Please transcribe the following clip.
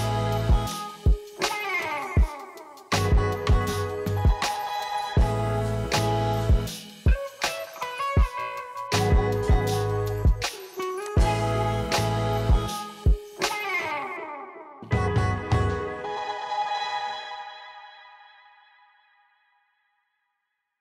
(no speech)